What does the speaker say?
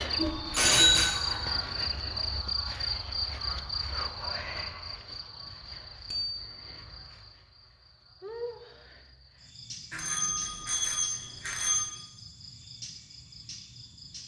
(no speech)